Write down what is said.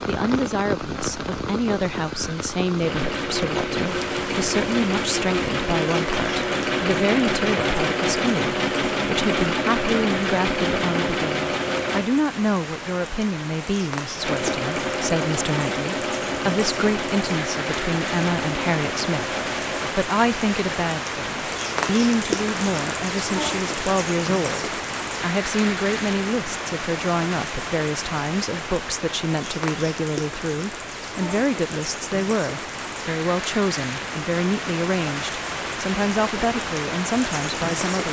The undesirableness of any other house in the same neighbourhood for Sir Walter was certainly much strengthened by one part, the very material part of the scheme, which had been happily engrafted on the beginning. "I do not know what your opinion may be, Mrs. Weston," said Mr. Knightley, "of this great intimacy between Emma and Harriet Smith, but I think it a bad thing. Meaning to read more ever since she was 12 years old, I have seen a great many lists of her drawing up at various times of books that she meant to read regularly through, and very good lists they were, very well chosen, and very neatly arranged, sometimes alphabetically, and sometimes by some other